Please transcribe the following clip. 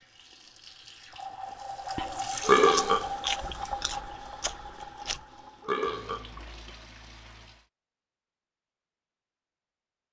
(no speech)